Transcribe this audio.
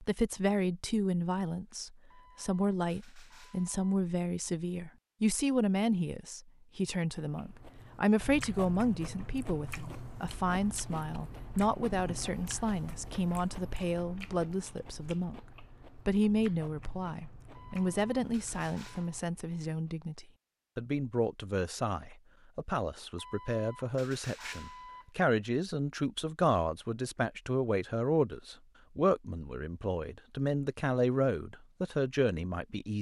The fits varied too in violence. Some were light, and some were very severe. "You see what a man he is," he turned to the monk. "I'm afraid to go among decent people with him." A fine smile, not without a certain slyness, came onto the pale, bloodless lips of the monk. But he made no reply, and was evidently silent from a sense of his own dignity. Had been brought to Versailles. A palace was prepared for her reception. Carriages and troops of guards were dispatched to await her orders. Workmen were employed to mend the Calais road, that her journey might be easy.